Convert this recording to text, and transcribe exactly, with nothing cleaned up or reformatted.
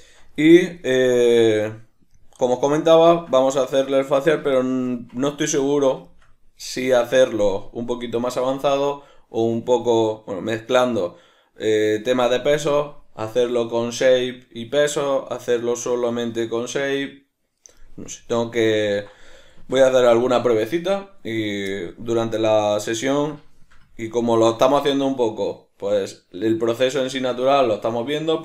Y eh, como os comentaba, vamos a hacerle el facial, pero no estoy seguro si hacerlo un poquito más avanzado o un poco, bueno, mezclando eh, temas de peso, hacerlo con shape y peso, hacerlo solamente con shape. No sé, tengo que... Voy a hacer alguna pruebecita y durante la sesión, y como lo estamos haciendo un poco, pues el proceso en sí natural lo estamos viendo,